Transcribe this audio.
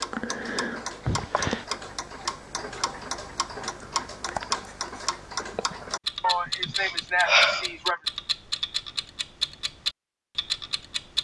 His name is Nasty C's